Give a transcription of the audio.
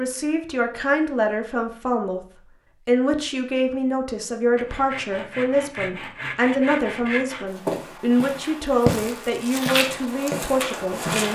received your kind letter from Falmouth, in which you gave me notice of your departure for Lisbon, and another from Lisbon, in which you told me that you were to leave Portugal in